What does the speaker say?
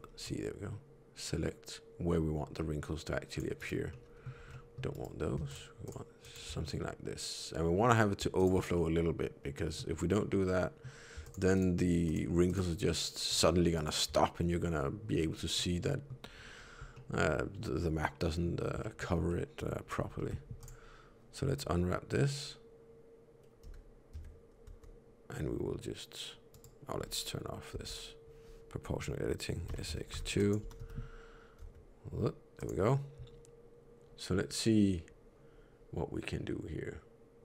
See, there we go. Select where we want the wrinkles to actually appear. We don't want those. We want something like this. And we want to have it to overflow a little bit, because if we don't do that, then the wrinkles are just suddenly going to stop, and you're going to be able to see that the map doesn't cover it properly. So let's unwrap this. And we will just, let's turn off this proportional editing, SX2. There we go. So let's see what we can do here.